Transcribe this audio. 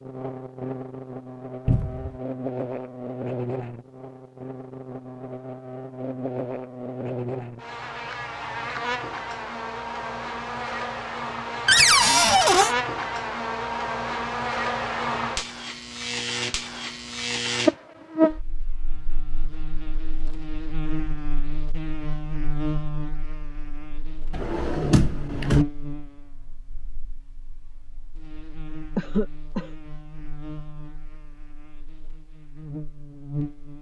(no speech)